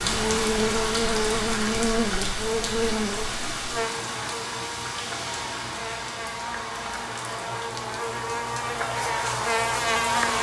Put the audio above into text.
(no speech)